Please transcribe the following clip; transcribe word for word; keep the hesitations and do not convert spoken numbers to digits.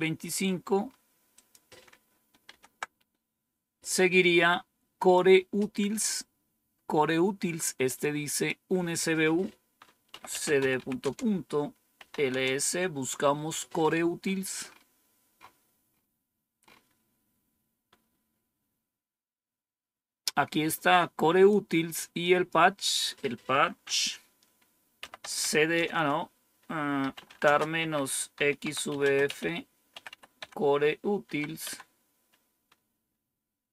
veinticinco seguiría Core Utils. Core Utils, este dice un S V U, cd punto punto ls, buscamos Core Utils. Aquí está Core Utils y el patch, el patch cd, ah no, uh, tar menos xvf Core Utils